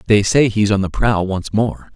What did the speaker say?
They say he's on the prowl once more.